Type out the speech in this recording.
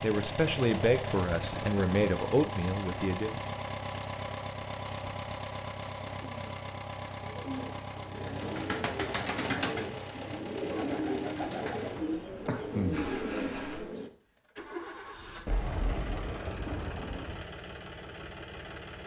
They were specially baked for us and were made of oatmeal with the addition.